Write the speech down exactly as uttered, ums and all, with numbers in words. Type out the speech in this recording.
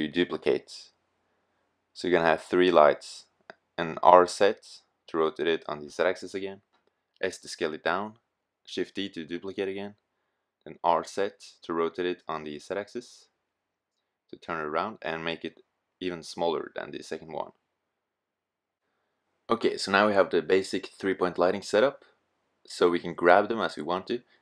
duplicate. So you're going to have three lights, and R set to rotate it on the Z-axis again, S to scale it down, Shift D to duplicate again, then R set to rotate it on the Z-axis, to turn it around and make it even smaller than the second one. Okay, so now we have the basic three-point lighting setup, so we can grab them as we want to,